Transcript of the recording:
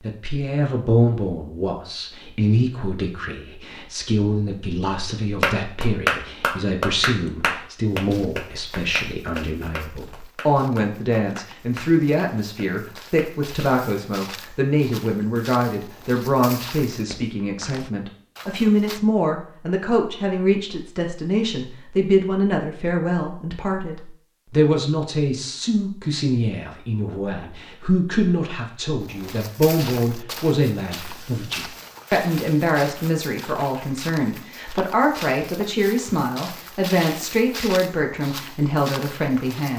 that Pierre Bourbon was, in an equal degree, skilled in the philosophy of that period is, I presume, still more especially undeniable. On went the dance, and through the atmosphere, thick with tobacco smoke, the native women were guided, their bronzed faces speaking excitement. A few minutes more, and the coach having reached its destination, they bid one another farewell and parted. There was not a sous cuisinière in Rouen who could not have told you that Bourbon was a man of virtue. Threatened embarrassed misery for all concerned, but Arkwright, with a cheery smile, advanced straight toward Bertram and held out a friendly hand.